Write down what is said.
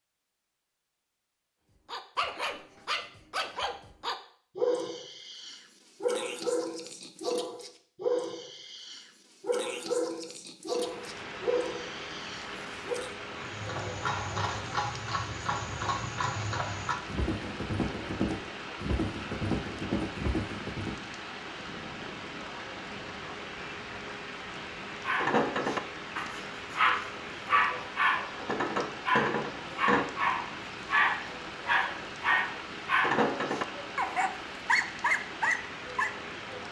(no speech)